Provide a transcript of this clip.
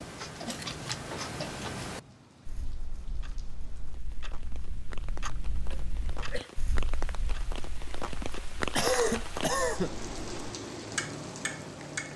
(no speech)